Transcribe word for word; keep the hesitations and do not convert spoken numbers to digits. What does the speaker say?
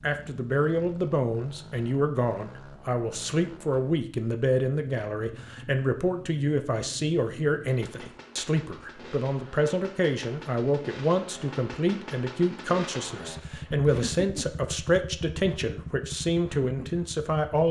After the burial of the bones, and you are gone, I will sleep for a week in the bed in the gallery, and report to you if I see or hear anything. Sleeper. But on the present occasion, I woke at once to complete and acute consciousness, and with a sense of stretched attention which seemed to intensify all